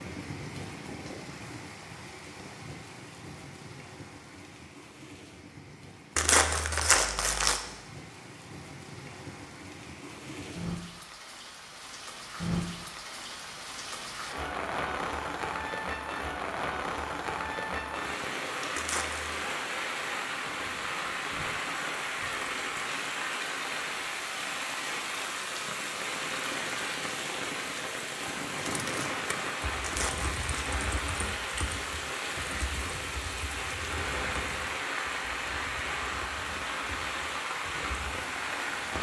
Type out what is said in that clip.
(no speech)